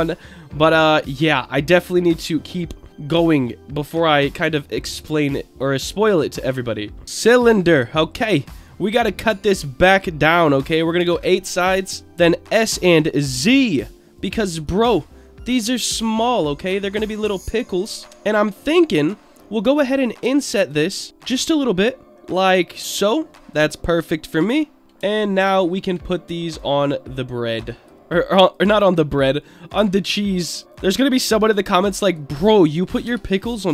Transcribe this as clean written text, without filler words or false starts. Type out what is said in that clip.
But yeah, I definitely need to keep going before I kind of explain it or spoil it to everybody. Cylinder. Okay, we gotta cut this back down. Okay, we're gonna go 8 sides, then S and Z, because bro, these are small. Okay, they're gonna be little pickles, and I'm thinking we'll go ahead and inset this just a little bit, like so. That's perfect for me. And now we can put these on the bread. Or not on the bread, on the cheese. There's gonna be someone in the comments like, bro, you put your pickles on